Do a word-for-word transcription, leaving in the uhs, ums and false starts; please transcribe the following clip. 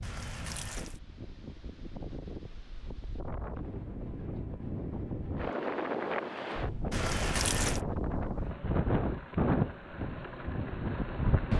(no speech)